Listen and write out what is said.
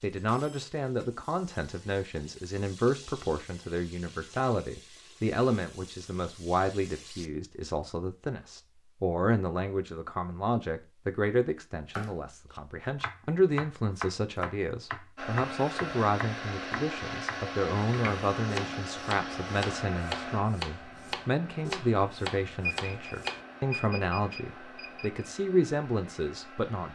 They did not understand that the content of notions is in inverse proportion to their universality. The element which is the most widely diffused is also the thinnest. Or, in the language of the common logic, the greater the extension, the less the comprehension. Under the influence of such ideas, perhaps also deriving from the traditions of their own or of other nations' scraps of medicine and astronomy, men came to the observation of nature. From analogy, they could see resemblances, but not